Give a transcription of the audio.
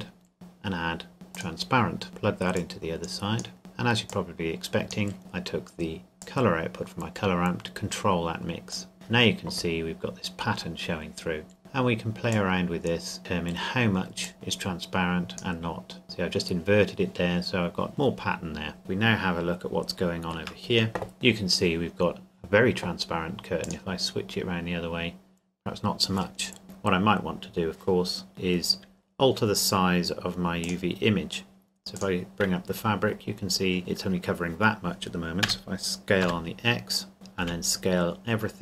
left and add transparent. Plug that into the other side, and as you're probably expecting, I took the color output from my color amp to control that mix. Now you can see we've got this pattern showing through, and we can play around with this, determine how much is transparent and not. See, I've just inverted it there, so I've got more pattern there. We now have a look at what's going on over here. You can see we've got a very transparent curtain. If I switch it around the other way, perhaps not so much. What I might want to do, of course, is alter the size of my UV image. So if I bring up the fabric, you can see it's only covering that much at the moment. So if I scale on the X and then scale everything